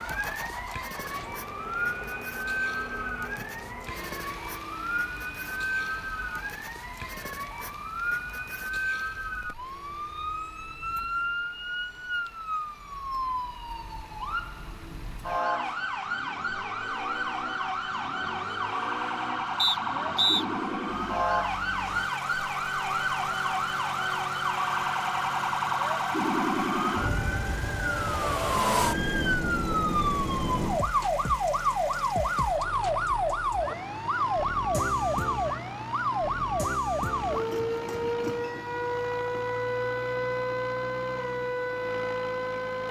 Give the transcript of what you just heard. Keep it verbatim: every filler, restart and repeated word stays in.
(no speech)